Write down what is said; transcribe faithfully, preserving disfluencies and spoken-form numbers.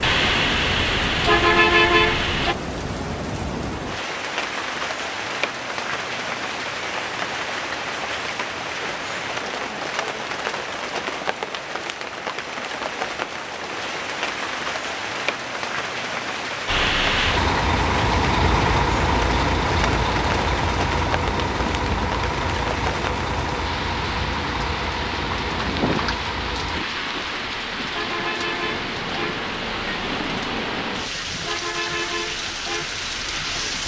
(no speech)